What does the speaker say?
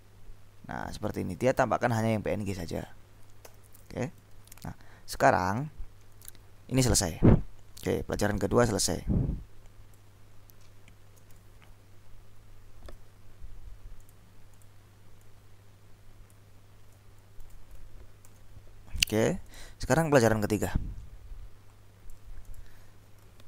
Nah, seperti ini. Dia tampakkan hanya yang PNG saja. Oke. Nah, sekarang ini selesai. Oke, pelajaran kedua selesai. Oke, sekarang pelajaran ketiga.